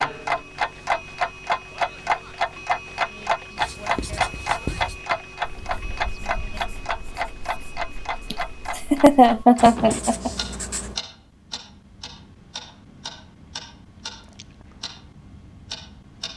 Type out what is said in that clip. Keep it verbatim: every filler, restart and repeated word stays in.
(no speech)